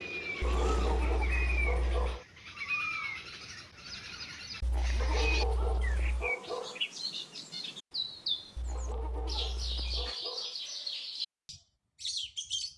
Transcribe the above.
(no speech)